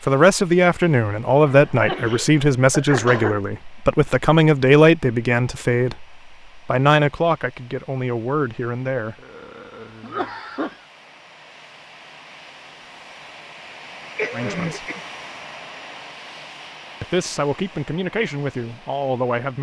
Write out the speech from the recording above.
For the rest of the afternoon and all of that night, I received his messages regularly, but with the coming of daylight, they began to fade. By 9 o'clock, I could get only a word here and there. Arrangements. With this, I will keep in communication with you, although I have